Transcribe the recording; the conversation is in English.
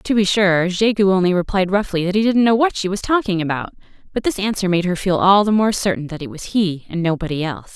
To be sure, Jaegu only replied roughly that he didn't know what she was talking about, but this answer made her feel all the more certain that it was he and nobody else.